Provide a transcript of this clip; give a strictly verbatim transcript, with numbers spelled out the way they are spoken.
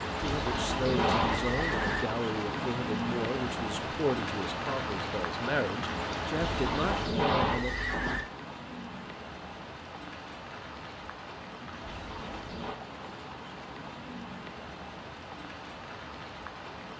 which slaves in his own and a dowry of four hundred more, which was poured into his coffers by his marriage, Jeff did not fall on the...